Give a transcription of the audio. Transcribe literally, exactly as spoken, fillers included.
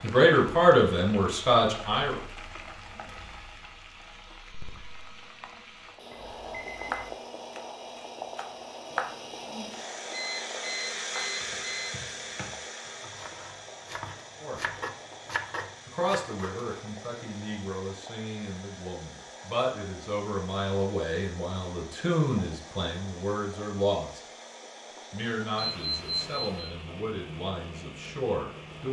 The greater part of them were Scotch Irish. Across the river, a Kentucky Negro is singing in the gloaming, but it is over a mile away, and while the tune is playing, the words are lost. Mere notches of settlement in the wooded lines of shore.